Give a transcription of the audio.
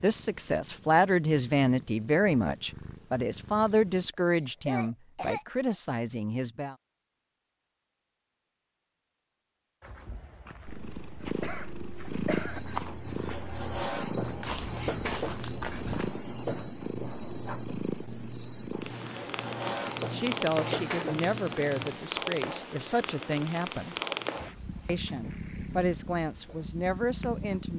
This success flattered his vanity very much, but his father discouraged him by criticizing his ballet. She felt she could never bear the disgrace if such a thing happened. But his glance was never so intimate